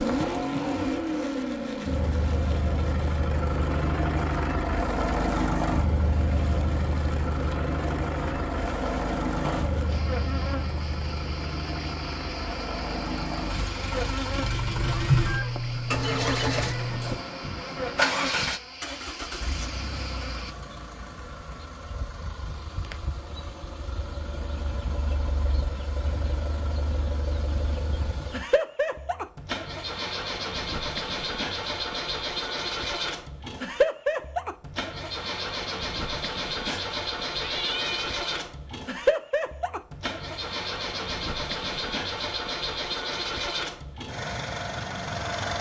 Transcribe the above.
(no speech)